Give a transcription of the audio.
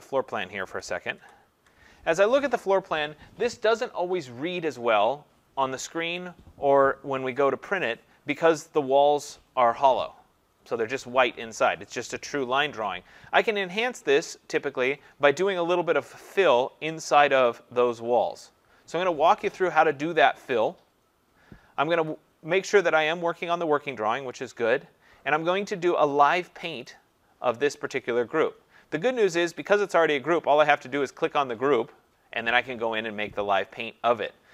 floor plan here for a second. As I look at the floor plan, this doesn't always read as well on the screen or when we go to print it because the walls are hollow. So they're just white inside. It's just a true line drawing. I can enhance this typically by doing a little bit of fill inside of those walls. So I'm going to walk you through how to do that fill. I'm going to make sure that I am working on the working drawing, which is good. And I'm going to do a live paint of this particular group. The good news is because it's already a group, all I have to do is click on the group and then I can go in and make the live paint of it.